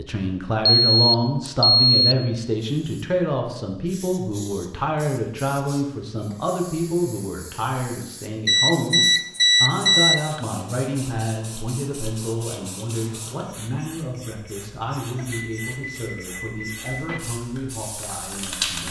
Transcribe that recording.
The train clattered along, stopping at every station to trade off some people who were tired of traveling for some other people who were tired of staying at home. I got out my writing pad, pointed a pencil, and wondered what manner of breakfast I would be able to serve for the ever-hungry Hawkeye.